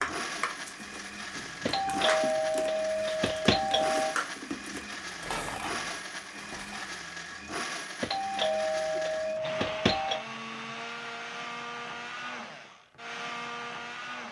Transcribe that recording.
(no speech)